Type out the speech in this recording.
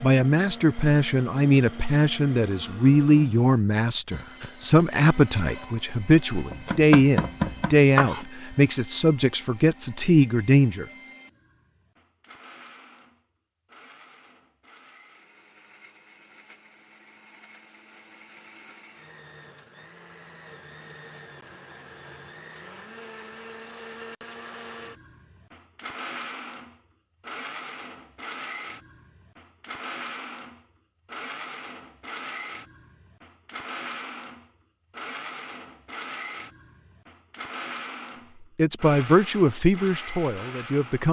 By a master passion, I mean a passion that is really your master. Some appetite which habitually, day in, day out, makes its subjects forget fatigue or danger. It's by virtue of feverish toil that you have become